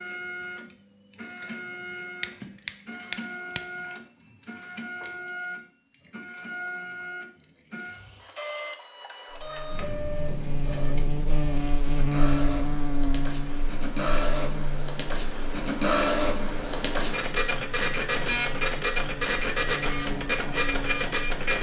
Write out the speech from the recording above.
(no speech)